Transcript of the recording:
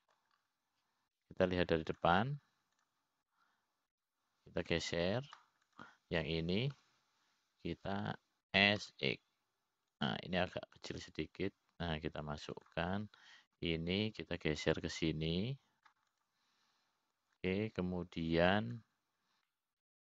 Kita lihat dari depan. Kita geser. Yang ini kita SX. Nah, ini agak kecil sedikit. Nah, kita masukkan. Ini kita geser ke sini. Oke, kemudian